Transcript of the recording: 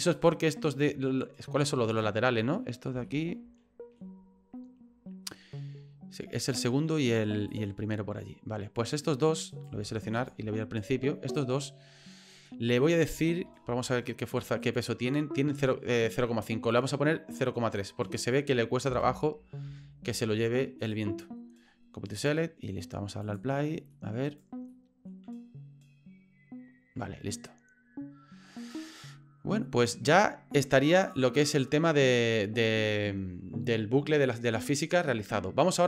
Eso es porque estos de... ¿Cuáles son los de los laterales, no? Estos de aquí... Es el segundo y el primero por allí. Vale, pues estos dos, lo voy a seleccionar y le voy al principio. Estos dos, le voy a decir, vamos a ver qué fuerza, qué peso tienen. Tienen 0,5, le vamos a poner 0,3, porque se ve que le cuesta trabajo que se lo lleve el viento. Copy to select y listo, vamos a darle al play, a ver. Vale, listo. Bueno, pues ya estaría lo que es el tema del bucle de la física realizado. Vamos ahora